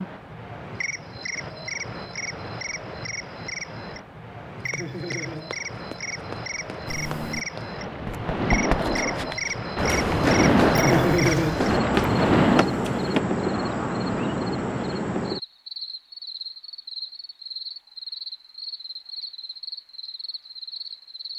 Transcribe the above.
(no speech)